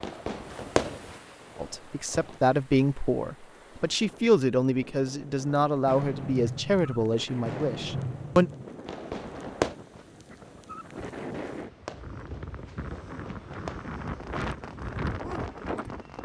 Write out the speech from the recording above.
except that of being poor. But she feels it only because it does not allow her to be as charitable as she might wish.